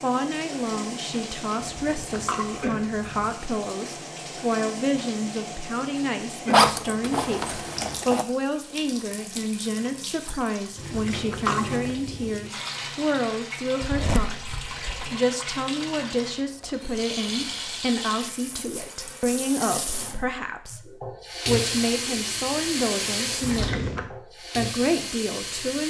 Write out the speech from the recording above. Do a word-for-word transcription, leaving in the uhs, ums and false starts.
All night long she tossed restlessly on her hot pillows, while visions of pounding ice and stirring cake, of Will's anger and Janet's surprise when she found her in tears, whirled through her thoughts. Just tell me what dishes to put it in, and I'll see to it. Bringing up, perhaps, which made him so indulgent to Milly, a great deal too